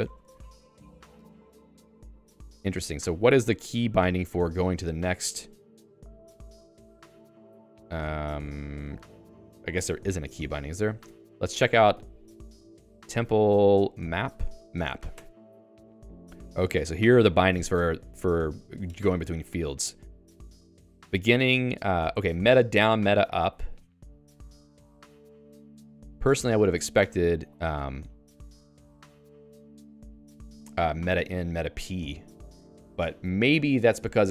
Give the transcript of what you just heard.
Interesting. So what is the key binding for going to the next? I guess there isn't a key binding, is there? Let's check out temple map. Okay, so here are the bindings for going between fields. Beginning, okay, meta down, meta up. Personally, I would have expected meta in, meta p, but maybe that's because